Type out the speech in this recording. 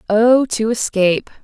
O to escape.